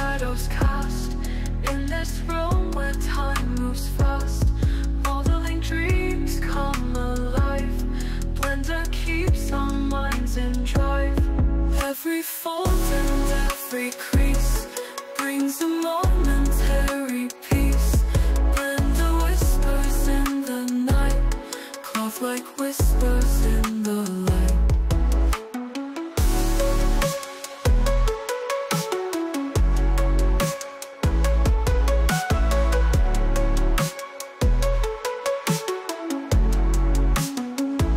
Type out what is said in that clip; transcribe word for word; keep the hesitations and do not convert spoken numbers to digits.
Shadows cast in this room where time moves fast. Modeling dreams come alive. Blender keeps our minds in drive. Every fold and every crease brings a momentary peace. Blender whispers in the night, cloth like whispers in the light.